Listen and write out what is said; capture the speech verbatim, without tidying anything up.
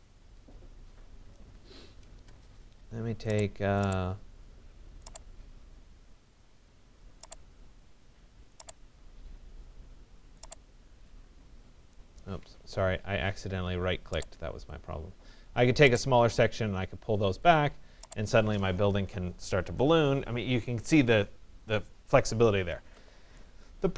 Let me take uh, oops, sorry, I accidentally right-clicked. That was my problem. I could take a smaller section and I could pull those back, and suddenly my building can start to balloon. I mean, you can see the, the flexibility there. The